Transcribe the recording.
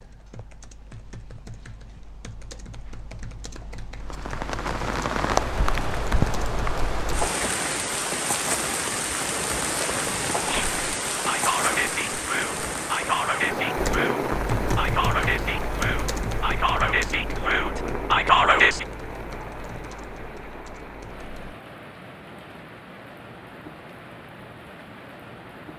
(no speech)